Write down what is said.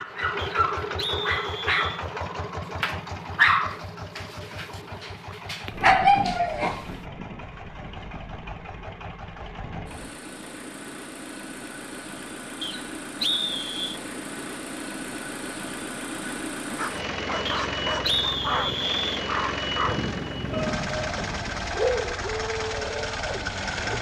(no speech)